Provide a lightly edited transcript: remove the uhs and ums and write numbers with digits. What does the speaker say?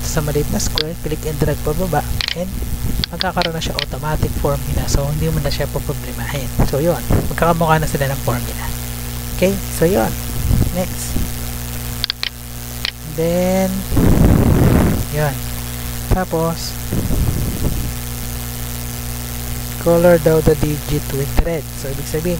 sa maliit na square, click and drag pababa, and magkakaroon na siya automatic formula. So, hindi mo na siya poproblemahin. So, yun. Magkakamukha na sila ng formula. Okay? So, yun. Next. Then, yun. Tapos, color daw the digit with red. So, ibig sabihin,